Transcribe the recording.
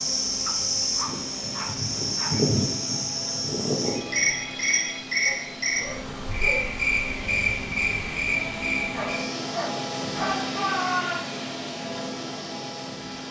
(no speech)